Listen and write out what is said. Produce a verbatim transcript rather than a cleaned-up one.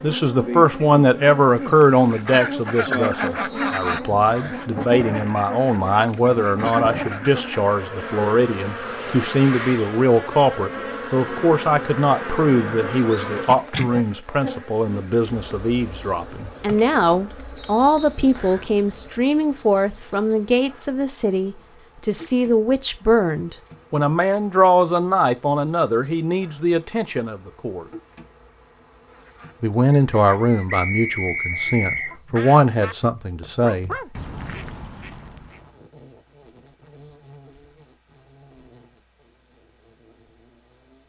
This is the first one that ever occurred on the decks of this vessel, I replied, debating in my own mind whether or not I should discharge the Floridian, who seemed to be the real culprit, though of course I could not prove that he was the octoroon's principal in the business of eavesdropping. And now all the people came streaming forth from the gates of the city to see the witch burned. When a man draws a knife on another, he needs the attention of the court. We went into our room by mutual consent, for one had something to say.